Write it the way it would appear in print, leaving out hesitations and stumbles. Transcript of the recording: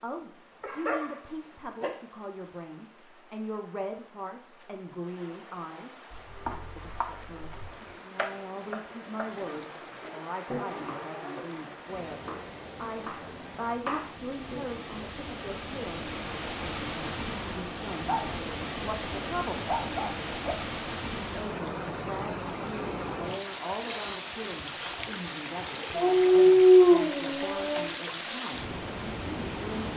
Oh, do you mean the pink pebbles you call your brains, and your red heart and green eyes? Asked the Difficult Bird. I always keep my word, for I pride myself on being square. I want 3 pairs on the tip of your tail, so you can feed your son. What's the trouble? Oh, grass here and there, all around the clearing, isn't ever so much fun as to dance your dance on me every time. You see,